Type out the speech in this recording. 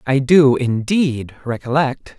I do indeed recollect.